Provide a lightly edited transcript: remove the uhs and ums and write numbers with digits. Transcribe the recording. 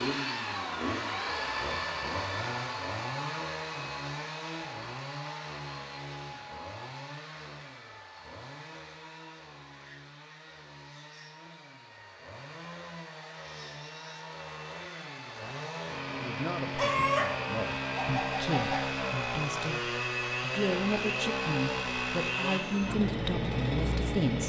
Not a Fantastic. Growing up a chicken, but I think in the top of the fence.